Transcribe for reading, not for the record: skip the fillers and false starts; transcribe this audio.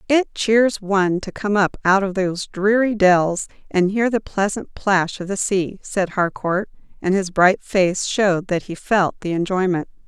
It cheers one to come up out of those dreary dells and hear the pleasant plash of the sea," said Harcourt, and his bright face showed that he felt the enjoyment.